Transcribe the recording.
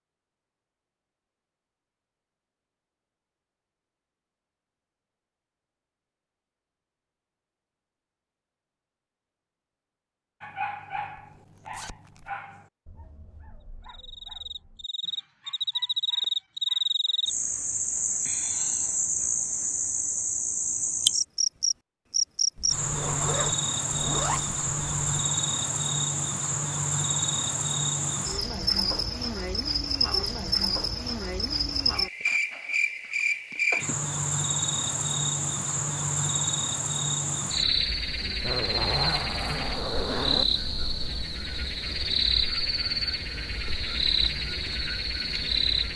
(no speech)